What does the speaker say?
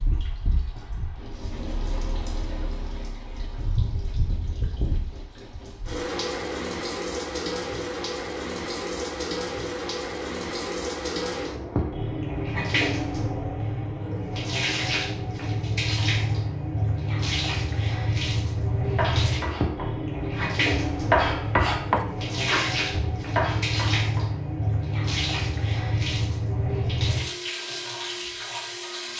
(no speech)